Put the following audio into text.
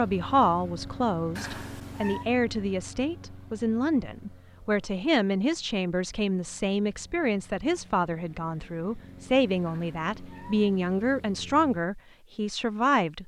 Rugby Hall was closed, and the heir to the estate was in London, where to him in his chambers came the same experience that his father had gone through, saving only that, being younger and stronger, he survived